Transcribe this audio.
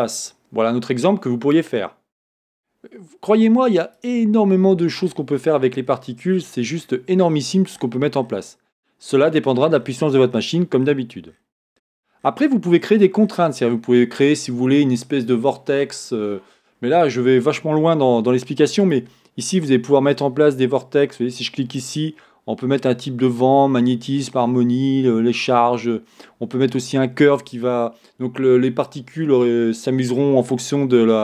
Voilà un autre exemple que vous pourriez faire. Croyez-moi, il y a énormément de choses qu'on peut faire avec les particules, c'est juste énormissime tout ce qu'on peut mettre en place. Cela dépendra de la puissance de votre machine comme d'habitude. Après, vous pouvez créer des contraintes, c'est-à-dire vous pouvez créer, si vous voulez, une espèce de vortex, mais là, je vais vachement loin dans l'explication, mais ici, vous allez pouvoir mettre en place des vortex. Vous voyez, si je clique ici, on peut mettre un type de vent, magnétisme, harmonie, les charges. On peut mettre aussi un curve qui va... Donc les particules s'amuseront en fonction de